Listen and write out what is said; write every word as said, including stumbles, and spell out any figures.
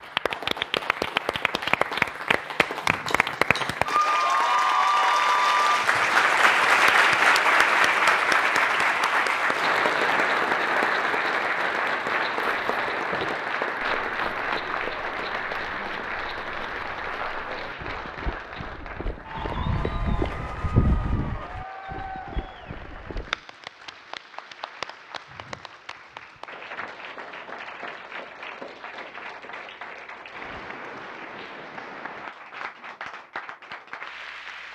(no speech)